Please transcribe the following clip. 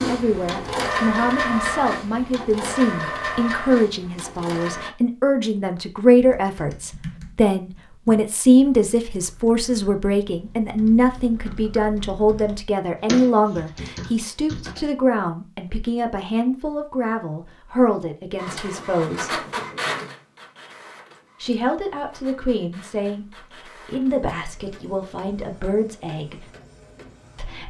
everywhere, Muhammad himself might have been seen encouraging his followers and urging them to greater efforts. Then, when it seemed as if his forces were breaking and that nothing could be done to hold them together any longer, he stooped to the ground and, picking up a handful of gravel, hurled it against his foes. She held it out to the queen, saying, "In the basket you will find a bird's egg.